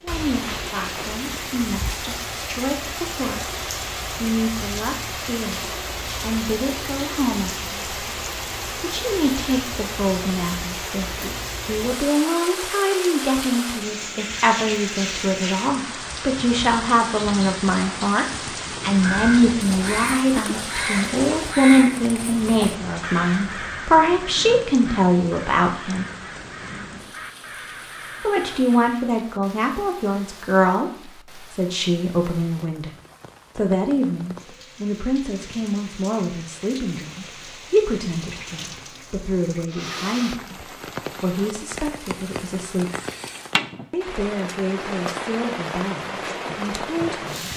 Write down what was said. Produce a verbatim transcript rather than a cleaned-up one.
When you have backbone, you must strike the floor. You use the left heel and bid it go home. But you may take the golden apple with you. You will be a long time in getting to it if ever you get to it at all. But you shall have the loan of my horse, and then you can ride on it to an old woman who is a neighbor of mine. Perhaps she can tell you about him. What do you want for that gold apple of yours, girl? Said she, opening the window. So that evening, when the princess came once more with her sleeping drink, he pretended to drink, but threw it away behind him, for he suspected that it was asleep. The great bear gave her a silver bell and told her